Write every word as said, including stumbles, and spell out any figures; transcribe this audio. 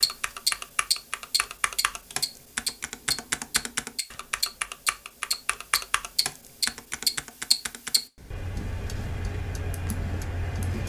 (no speech)